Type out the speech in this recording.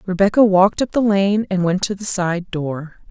Rebecca walked up the lane and went to the side door.